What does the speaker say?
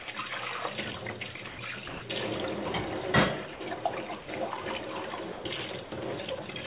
(no speech)